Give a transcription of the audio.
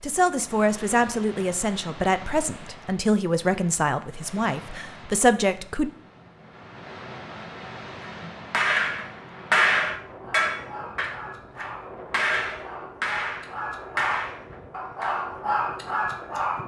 To sell this forest was absolutely essential, but at present, until he was reconciled with his wife, the subject could...